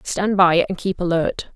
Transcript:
Stand by and keep alert.